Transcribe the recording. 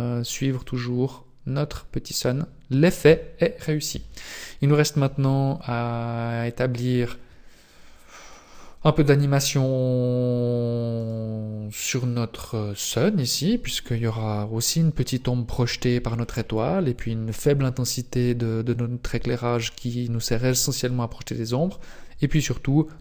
suivre toujours notre petit sun. L'effet est réussi. Il nous reste maintenant à établir un peu d'animation sur notre sun ici, puisqu'il y aura aussi une petite ombre projetée par notre étoile, et puis une faible intensité de notre éclairage qui nous sert essentiellement à projeter des ombres, et puis surtout